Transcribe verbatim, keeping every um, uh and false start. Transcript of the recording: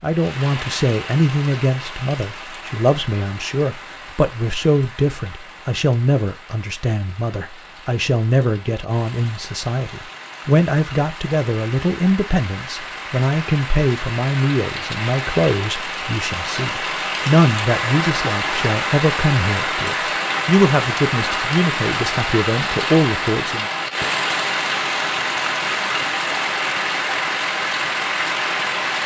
I don't want to say anything against Mother. She loves me, I'm sure, but we're so different. I shall never understand Mother. I shall never get on in society. When I've got together a little independence, when I can pay for my meals and my clothes, you shall see. None that you dislike shall ever come here, dear. You will have the goodness to communicate this happy event to all the courts in